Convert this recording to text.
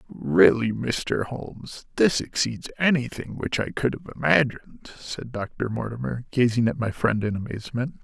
"Really, Mr. Holmes, this exceeds anything which I could have imagined," said Dr. Mortimer, gazing at my friend in amazement.